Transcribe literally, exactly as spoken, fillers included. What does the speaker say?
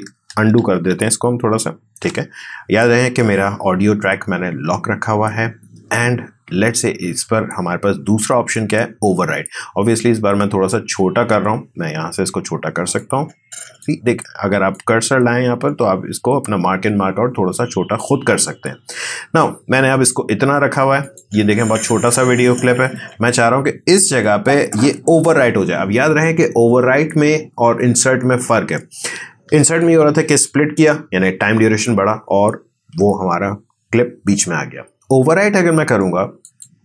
Undo कर देते हैं इसको हम थोड़ा सा, ठीक है। याद रहे कि मेरा ऑडियो ट्रैक मैंने लॉक रखा हुआ है एंड लेट्स से इस पर हमारे पास दूसरा ऑप्शन क्या है, ओवरराइड। ऑब्वियसली इस बार मैं थोड़ा सा छोटा कर रहा हूँ, मैं यहाँ से इसको छोटा कर सकता हूँ। देख अगर आप कर्सर लाएं यहाँ पर तो आप इसको अपना मार्क इन मार्क आउट थोड़ा सा छोटा खुद कर सकते हैं। नाउ मैंने अब इसको इतना रखा हुआ है, ये देखें बहुत छोटा सा वीडियो क्लिप है। मैं चाह रहा हूँ कि इस जगह पे ये ओवरराइट हो जाए। अब याद रहे कि ओवरराइट में और इंसर्ट में फ़र्क है। इंसर्ट में ये हो रहा था कि स्प्लिट किया यानी टाइम ड्यूरेशन बढ़ा और वो हमारा क्लिप बीच में आ गया। ओवरराइट अगर मैं करूँगा